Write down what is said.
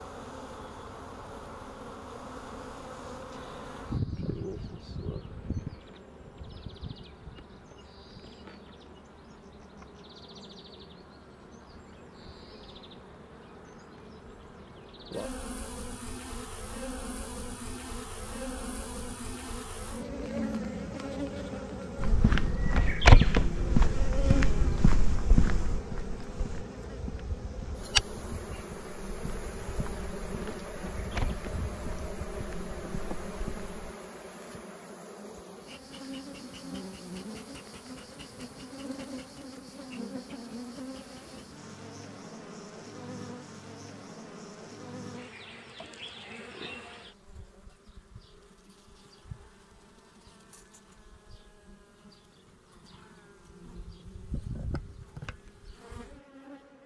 (no speech)